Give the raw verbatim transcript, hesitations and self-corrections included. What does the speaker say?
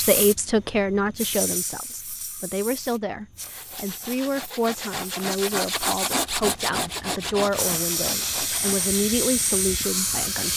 The apes took care not to show themselves, but they were still there, and three or four times the nose or a paw was poked out at the door or window, and was immediately saluted by a gunshot.